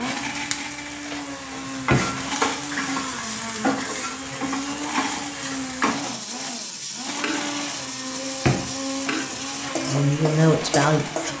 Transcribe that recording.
Oh, you'll know it's valuable.